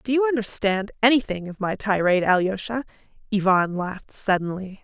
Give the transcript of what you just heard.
Do you understand anything of my tirade, Alyosha? Ivan laughed suddenly.